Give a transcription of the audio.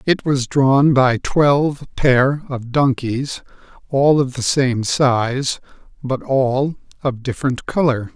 It was drawn by 12 pair of donkeys, all of the same size, but all of different color.